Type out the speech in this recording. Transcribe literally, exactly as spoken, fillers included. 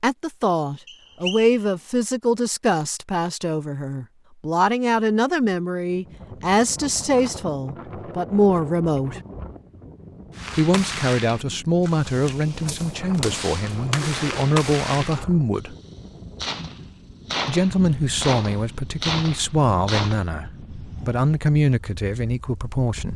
At the thought, a wave of physical disgust passed over her, blotting out another memory as distasteful but more remote. He once carried out a small matter of renting some chambers for him when he was the Honourable Arthur Holmwood. The gentleman who saw me was particularly suave in manner, but uncommunicative in equal proportion.